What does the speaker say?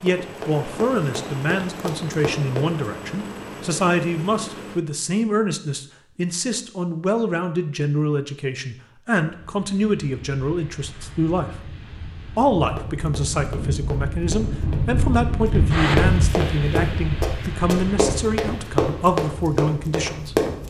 Yet, while thoroughness demands concentration in one direction, society must, with the same earnestness, insist on well-rounded general education and continuity of general interests through life. All life becomes a psychophysical mechanism, and from that point of view, man's thinking and acting become the necessary outcome of the foregoing conditions.